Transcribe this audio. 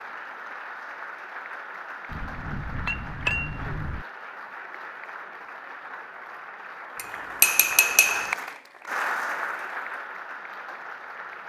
(no speech)